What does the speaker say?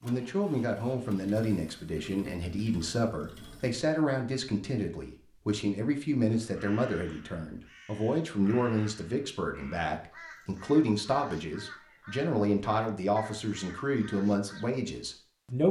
When the children got home from the nutting expedition and had eaten supper, they sat around discontentedly, wishing every few minutes that their mother had returned. A voyage from New Orleans to Vicksburg and back, including stoppages, generally entitled the officers and crew to a month's wages.